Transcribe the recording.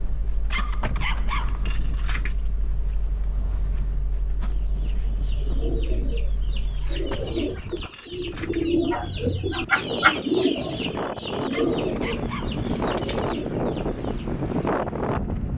(no speech)